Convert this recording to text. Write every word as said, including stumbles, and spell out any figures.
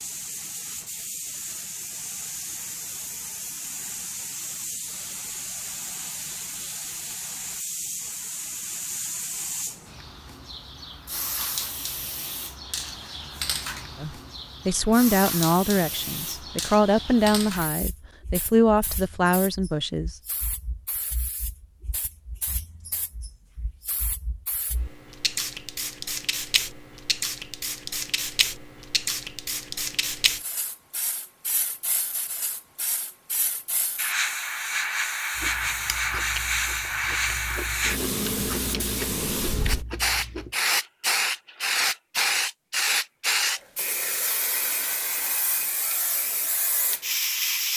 They swarmed out in all directions. They crawled up and down the hive. They flew off to the flowers and bushes.